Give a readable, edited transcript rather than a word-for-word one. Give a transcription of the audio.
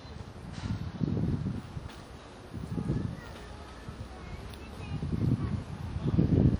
(no speech)